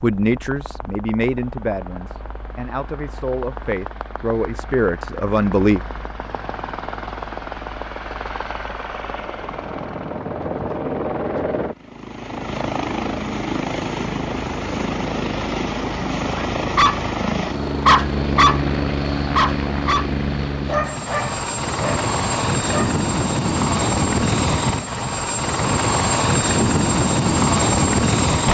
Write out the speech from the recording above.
Would natures may be made into bad ones, and out of a soul of faith grow a spirit of unbelief.